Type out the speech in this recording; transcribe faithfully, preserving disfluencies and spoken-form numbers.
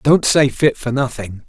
Don't say fit for nothing.